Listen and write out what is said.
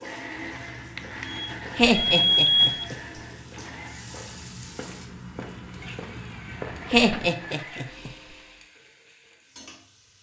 (no speech)